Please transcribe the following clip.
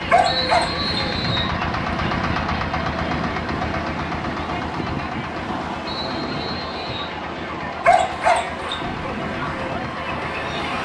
(no speech)